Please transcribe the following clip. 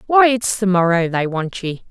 Why, it's tomorrow they want you.